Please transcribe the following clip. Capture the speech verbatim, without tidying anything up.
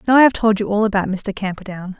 Now I have told you all about Mister Camperdown.